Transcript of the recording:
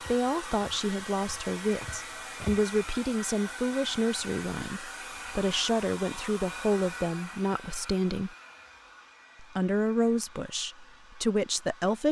They all thought she had lost her wits and was repeating some foolish nursery rhyme, but a shudder went through the whole of them notwithstanding. Under a rose bush, to which the elfish